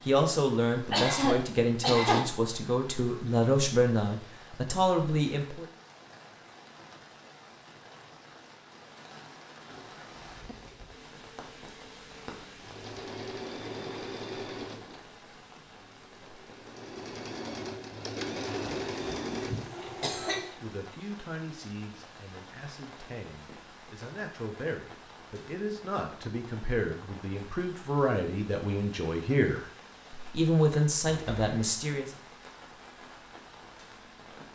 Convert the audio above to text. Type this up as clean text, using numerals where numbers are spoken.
He also learned the best way to get intelligence was to go to La Roche-Bernard, a tolerably important with a few tiny seeds and an acid tang, is a natural berry, but it is not to be compared with the improved variety that we enjoy here. Even within sight of that mysterious